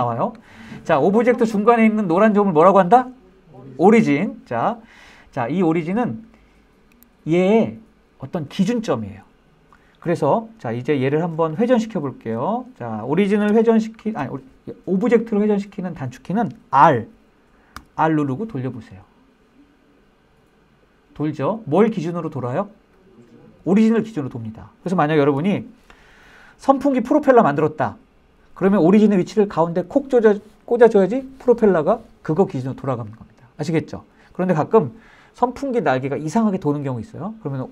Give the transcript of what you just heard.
나와요. 자, 오브젝트 중간에 있는 노란 점을 뭐라고 한다? 오리진. 자, 이 오리진은 얘의 어떤 기준점이에요. 그래서 자, 이제 얘를 한번 회전시켜 볼게요. 자, 오리진을 오브젝트를 회전시키는 단축키는 R 누르고 돌려보세요. 돌죠? 뭘 기준으로 돌아요? 오리진을 기준으로 돕니다. 그래서 만약 여러분이 선풍기 프로펠러 만들었다. 그러면 오리진의 위치를 가운데 콕 꽂아줘야지 프로펠러가 그거 기준으로 돌아가는 겁니다. 아시겠죠? 그런데 가끔 선풍기 날개가 이상하게 도는 경우 있어요. 그러면